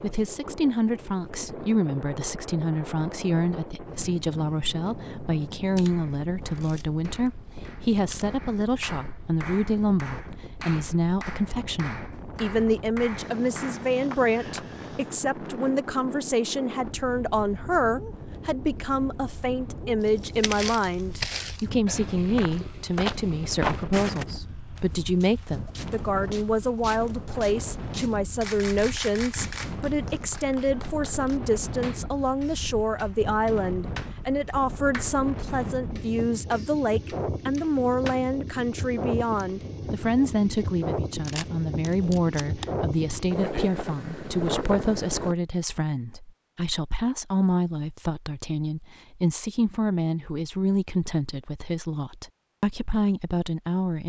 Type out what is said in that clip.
With his 1,600 francs, you remember the 1,600 francs he earned at the siege of La Rochelle by carrying a letter to Lord de Winter, he has set up a little shop on the Rue des Lombards and is now a confectioner. Even the image of Mrs. Van Brandt, except when the conversation had turned on her, had become a faint image in my mind. You came seeking me to make to me certain proposals. But did you make them? The garden was a wild place to my southern notions, but it extended for some distance along the shore of the island, and it offered some pleasant views of the lake and the moorland country beyond. The friends then took leave of each other on the very border of the estate of Pierrefonds, to which Porthos escorted his friend. I shall pass all my life, thought D'Artagnan, in seeking for a man who is really contented with his lot. Occupying about an hour